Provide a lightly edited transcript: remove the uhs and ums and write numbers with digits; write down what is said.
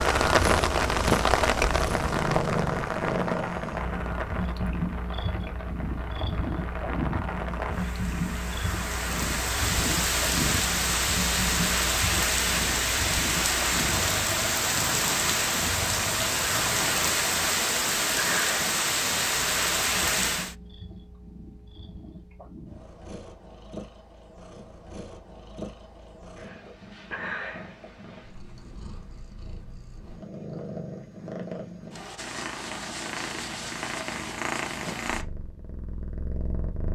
(no speech)